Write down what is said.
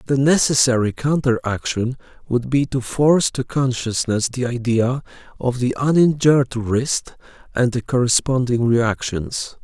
The necessary counteraction would be to force to consciousness the idea of the uninjured wrist and the corresponding reactions.